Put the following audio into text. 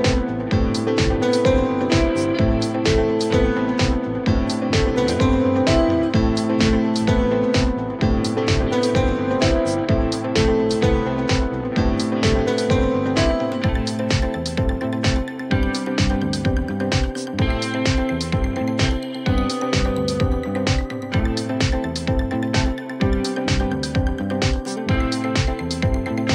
(no speech)